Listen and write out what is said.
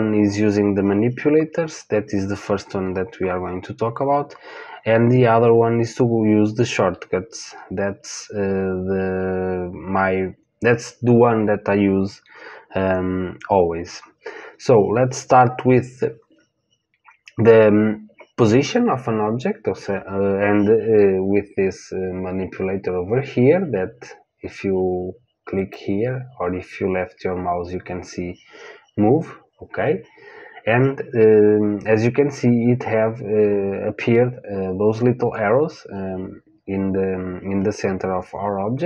is using the manipulators. That is the first one that we are going to talk about, and the other one is to use the shortcuts. That's the one that I use always. So let's start with the position of an object, and with this manipulator over here, that if you click here or if you left your mouse, you can see move. Okay, and as you can see, it have appeared those little arrows in the center of our object.